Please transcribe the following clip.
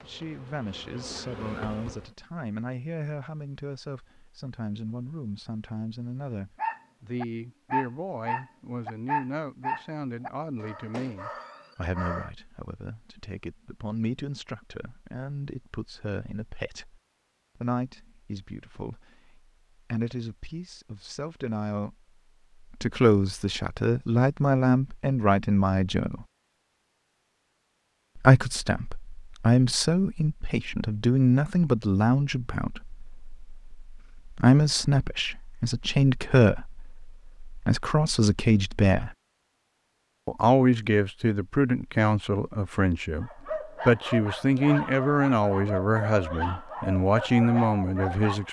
She vanishes several hours at a time, and I hear her humming to herself, sometimes in one room, sometimes in another. The "Dear Boy" was a new note that sounded oddly to me. I have no right, however, to take it upon me to instruct her, and it puts her in a pet. The night is beautiful, and it is a piece of self-denial to close the shutter, light my lamp, and write in my journal. I could stamp. I am so impatient of doing nothing but lounge about. I am as snappish as a chained cur, as cross as a caged bear. Always gives to the prudent counsel of friendship, but she was thinking ever and always of her husband, and watching the moment of his